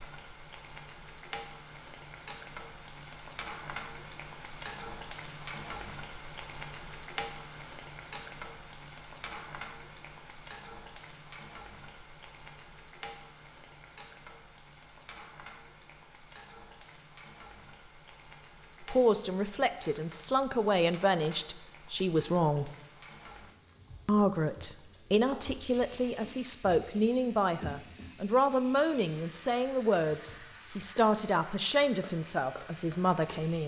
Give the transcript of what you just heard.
Paused and reflected and slunk away and vanished. She was wrong. Margaret, inarticulately as he spoke, kneeling by her, and rather moaning than saying the words, he started up, ashamed of himself, as his mother came in.